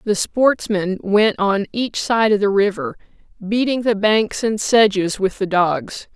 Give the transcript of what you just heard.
The sportsmen went on each side of the river, beating the banks and sedges with the dogs.